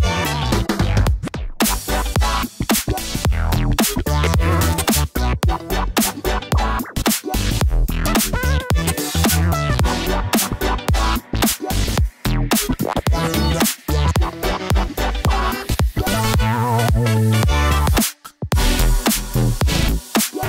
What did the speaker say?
(no speech)